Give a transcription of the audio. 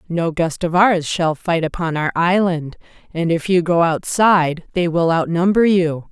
No guest of ours shall fight upon our island, and if you go outside, they will outnumber you.